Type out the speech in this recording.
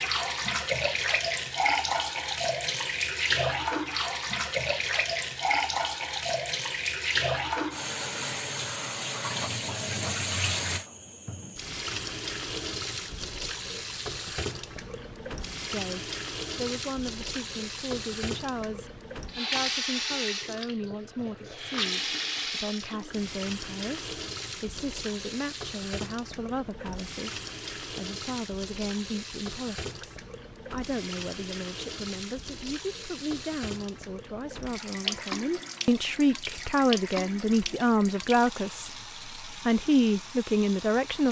There was one of the frequent pauses in the showers, and Giles was encouraged by Owenny once more to proceed. Boncassen own palace, his sister was at Matching with a house full of other palaces, and his father was again deep in politics. "I don't know whether your lordship remembers, but you did put me down once or twice rather uncommon." Shriek cowered again beneath the arms of Glaucus, and he, looking in the direction of